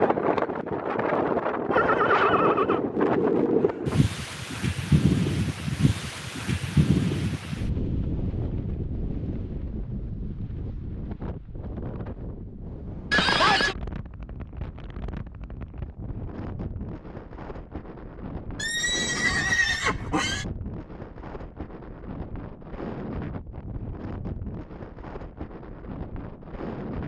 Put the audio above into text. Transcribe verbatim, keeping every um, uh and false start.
(no speech)